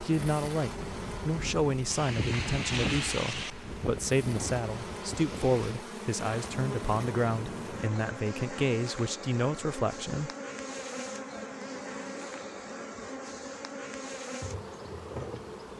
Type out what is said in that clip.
did not alight, nor show any sign of intention to do so, but sat in the saddle, stooped forward, his eyes turned upon the ground, in that vacant gaze which denotes reflection.